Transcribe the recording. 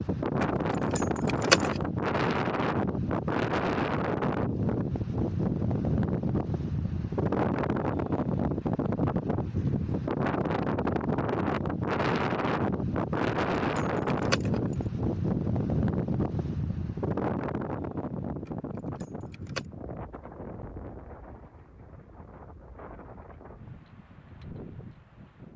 (no speech)